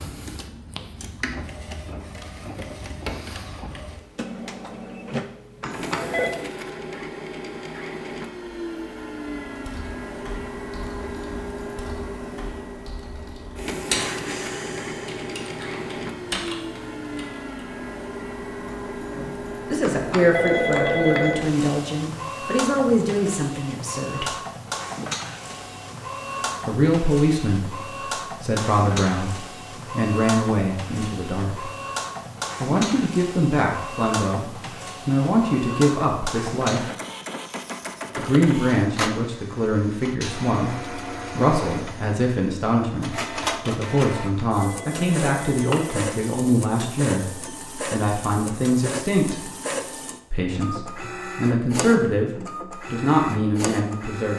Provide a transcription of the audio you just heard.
This is a queer freak for an older one to indulge in, but he's always doing something absurd. A real policeman, said Father Brown, and ran away into the dark. I want you to give them back, Flambeau, and I want you to give up this life. The green branch on which the glittering figure swung rustled as if in astonishment, but the horse went on. I came back to the old country only last year, and I find the things extinct. Patience. And the conservative does not mean a man who preserves